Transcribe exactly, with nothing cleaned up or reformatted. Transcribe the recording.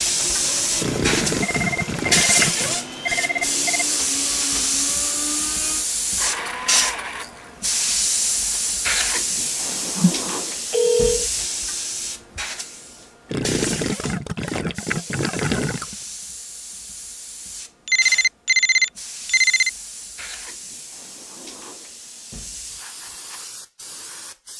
(no speech)